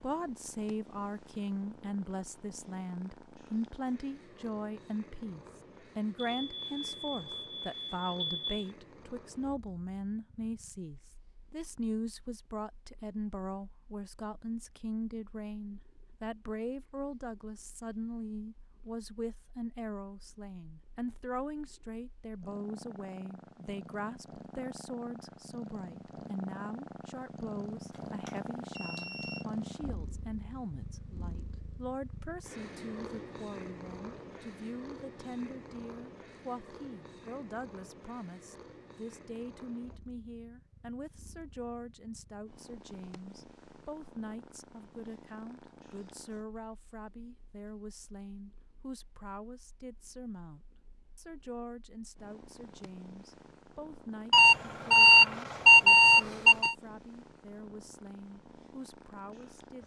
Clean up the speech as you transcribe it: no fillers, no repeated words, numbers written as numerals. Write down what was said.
God save our King, and bless this land in plenty, joy, and peace, and grant henceforth that foul debate 'twixt noble men may cease. This news was brought to Edinburgh, where Scotland's king did reign, that brave Earl Douglas suddenly was with an arrow slain, and throwing straight their bows away, they grasped their swords so bright, and now sharp blows a heavy shower on shields and helmets light. Lord Percy to the quarry went, to view the tender deer. Quoth he, Earl Douglas promised this day to meet me here, and with Sir George and stout Sir James, both knights of good account, good Sir Ralph Raby there was slain, whose prowess did surmount. Sir George and stout Sir James, both knights of good account, good Sir Ralph Raby there was slain, whose prowess did